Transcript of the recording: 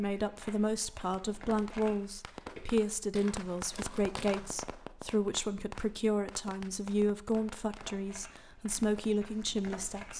made up for the most part of blank walls, pierced at intervals with great gates, through which one could procure at times a view of gaunt factories and smoky-looking chimney stacks.